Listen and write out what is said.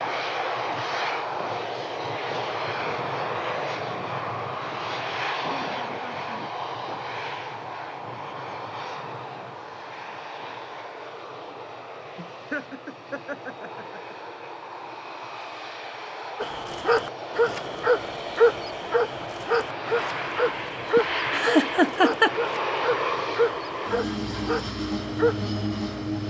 (no speech)